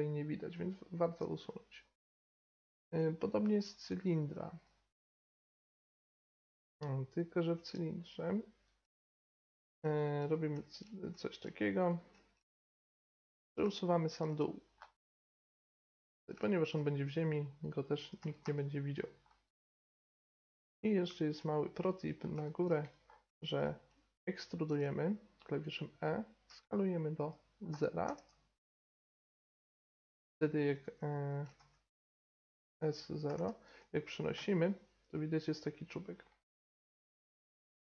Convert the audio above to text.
nie widać, więc warto usunąć. Podobnie jest z cylindra. Tylko że w cylindrze robimy coś takiego, że usuwamy sam dół. Ponieważ on będzie w ziemi, go też nikt nie będzie widział. I jeszcze jest mały protip na górę, że ekstrudujemy klawiszem E, skalujemy do 0. Wtedy jak S0, jak przenosimy, to widać jest taki czubek.